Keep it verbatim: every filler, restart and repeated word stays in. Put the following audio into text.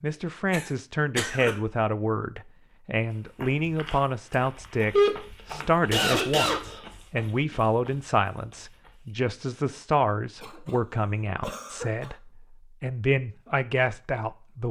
Mister Francis turned his head without a word, and, leaning upon a stout stick, started at once, and we followed in silence, just as the stars were coming out, said. And then I gasped out,